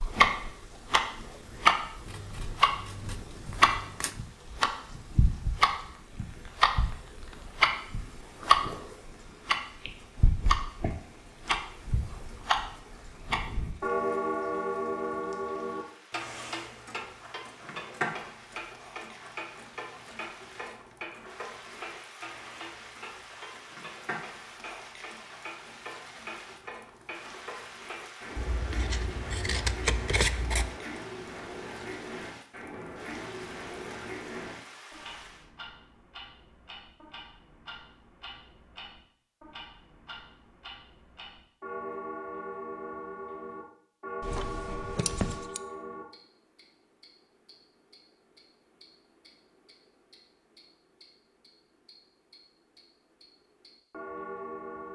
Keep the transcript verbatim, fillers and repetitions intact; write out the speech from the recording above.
(no speech)